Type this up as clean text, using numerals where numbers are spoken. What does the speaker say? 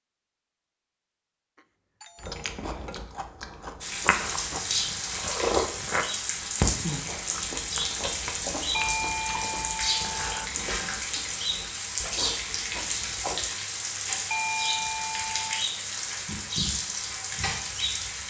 (no speech)